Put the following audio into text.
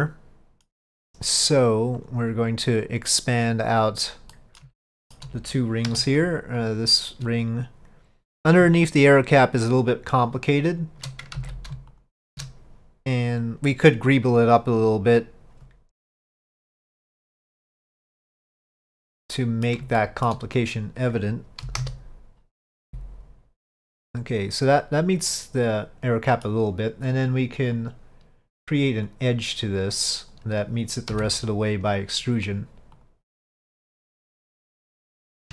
So we're going to expand out the two rings here. This ring underneath the arrow cap is a little bit complicated, and we could greeble it up a little bit to make that complication evident. Okay, so that meets the arrow cap a little bit, and then we can create an edge to this that meets it the rest of the way by extrusion.